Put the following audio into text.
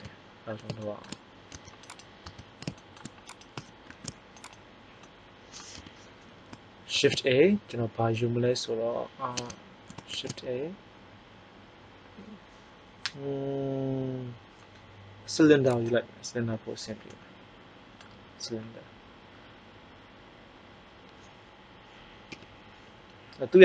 快冲突啊！Shift A ကျွန်တော်ဘာယူမလဲဆိုတော့ Shift A cylinder ယူလိုက် cylinder ပိုဆင်ပြေ cylinder